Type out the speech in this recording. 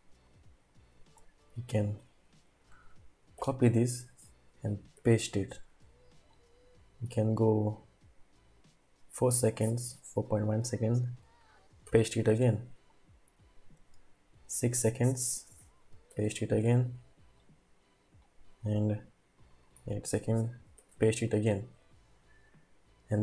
We can copy this and paste it. We can go 4 seconds, 4.1 seconds, paste it again, 6 seconds, paste it again, and 8 seconds, paste it again.